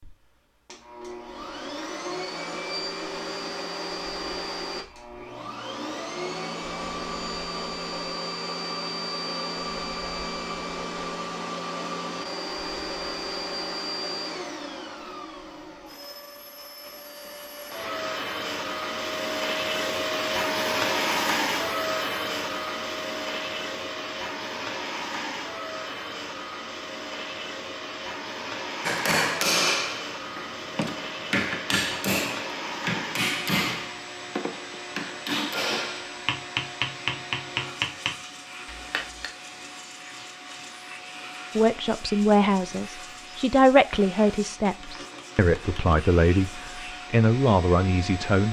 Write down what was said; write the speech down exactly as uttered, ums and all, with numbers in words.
Workshops and warehouses. She directly heard his steps. Hear it, replied the lady, in a rather uneasy tone.